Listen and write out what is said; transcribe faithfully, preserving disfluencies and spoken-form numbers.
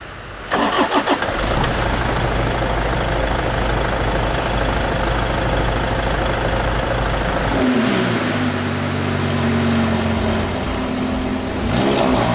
(no speech)